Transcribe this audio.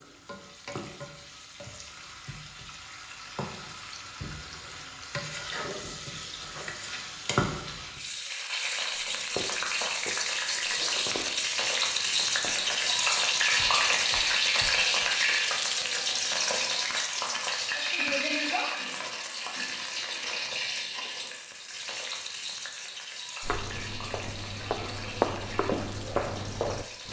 (no speech)